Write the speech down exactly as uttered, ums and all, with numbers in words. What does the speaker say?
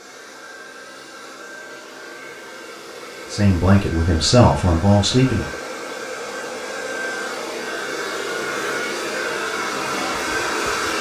Same blanket with himself on Paul sleeping.